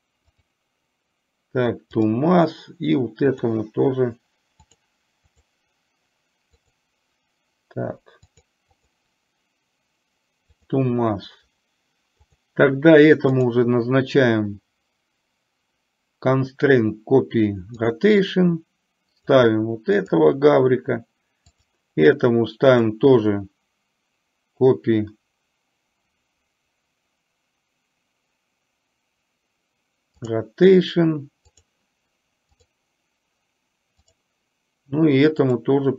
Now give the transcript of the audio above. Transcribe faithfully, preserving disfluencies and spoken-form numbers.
Так, Тумас. И вот этому тоже. Так. Тумас. Тогда этому уже назначаем constraint copy rotation. Ставим вот этого гаврика. Этому ставим тоже copy rotation. Ну и этому тоже